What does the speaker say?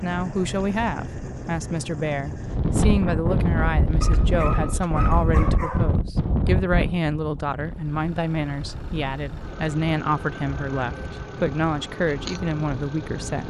"Now, who shall we have?" asked Mr. Bear, seeing by the look in her eye that Mrs. Joe had someone all ready to propose. "Give the right hand, little daughter, and mind thy manners," he added, as Nan offered him her left, who acknowledged courage even in one of the weaker sex.